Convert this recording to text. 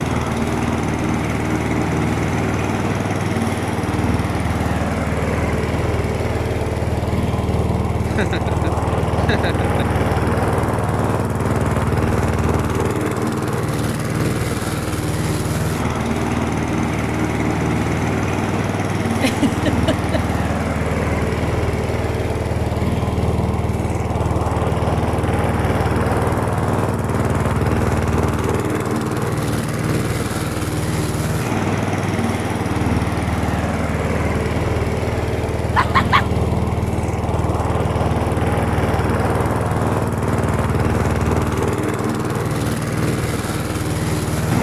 (no speech)